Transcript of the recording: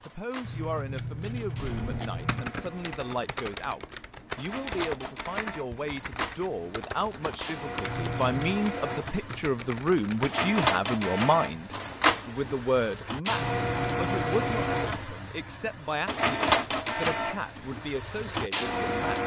Suppose you are in a familiar room at night and suddenly the light goes out. You will be able to find your way to the door without much difficulty by means of the picture of the room which you have in your mind, with the word map, but it would not happen except by accident that a cat would be associated with a map.